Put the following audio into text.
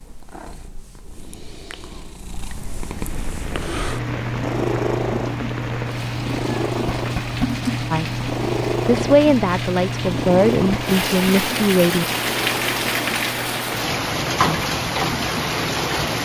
This way and that, the lights were blurred into a misty radiance.